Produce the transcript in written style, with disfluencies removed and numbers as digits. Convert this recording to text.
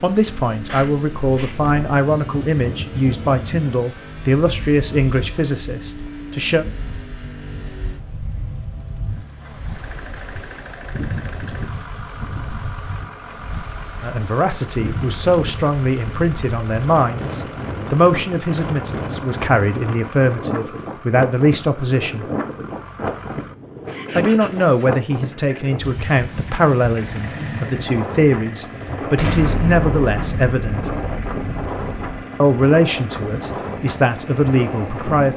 On this point, I will recall the fine ironical image used by Tyndall, the illustrious English physicist, to show and veracity was so strongly imprinted on their minds, the motion of his admittance was carried in the affirmative without the least opposition. I do not know whether he has taken into account the parallelism of the two theories, but it is nevertheless evident. The whole relation to it is that of a legal proprietor.